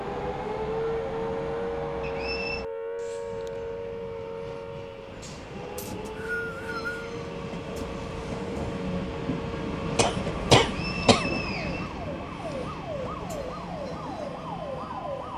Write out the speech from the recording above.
(no speech)